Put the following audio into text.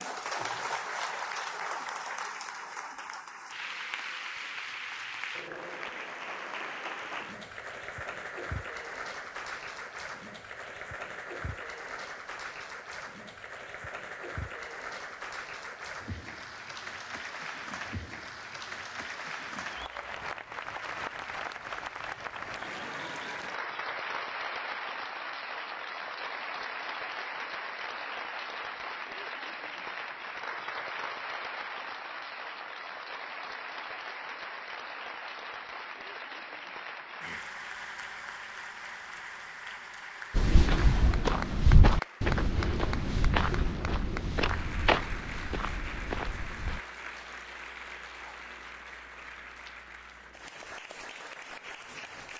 (no speech)